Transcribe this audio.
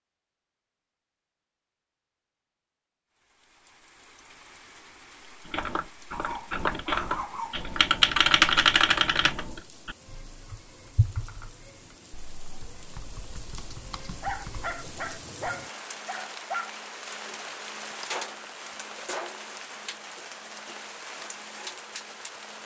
(no speech)